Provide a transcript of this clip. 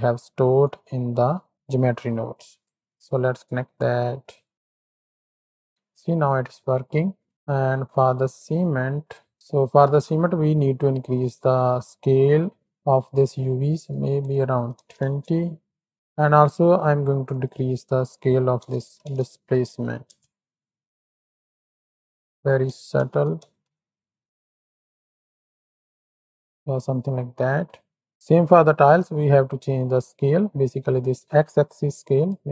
have stored in the geometry nodes. So let's connect that. See, now it is working. And for the cement, we need to increase the scale of this UVs, maybe around 20, and also I'm going to decrease the scale of this displacement, very subtle, or something like that. Same for the tiles, we have to change the scale, basically this x-axis scale.